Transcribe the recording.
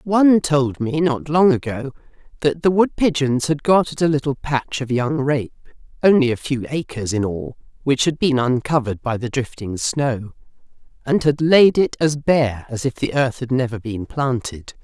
One told me not long ago that the wood pigeons had got at a little patch of young rape, only a few acres in all, which had been uncovered by the drifting snow, and had laid it as bare as if the earth had never been planted.